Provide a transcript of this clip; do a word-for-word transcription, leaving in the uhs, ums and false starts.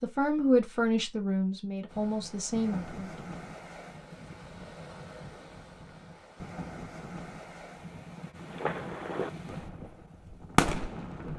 The firm who had furnished the rooms made almost the same report.